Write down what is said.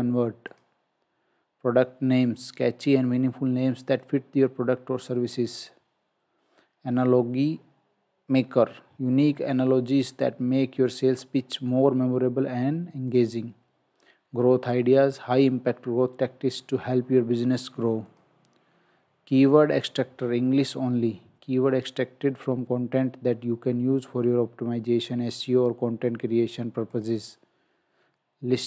convert. Product names, catchy and meaningful names that fit your product or services. Analogy maker, unique analogies that make your sales pitch more memorable and engaging. Growth ideas, high impact growth tactics to help your business grow. Keyword extractor, English only. Keyword extracted from content that you can use for your optimization, SEO or content creation purposes.